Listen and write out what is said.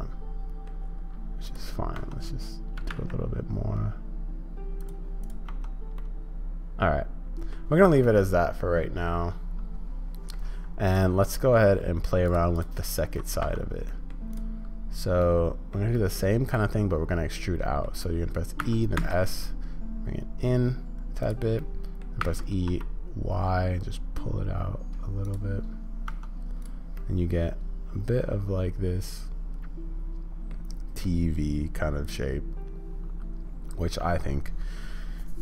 which is fine. Let's just do a little bit more. Alright, we're gonna leave it as that for right now, and let's go ahead and play around with the second side of it. So we're gonna do the same kind of thing, but we're gonna extrude out. So you're gonna press E, then S, bring it in a tad bit, and press E, Y, and just pull it out a little bit, and you get a bit of like this TV kind of shape, which I think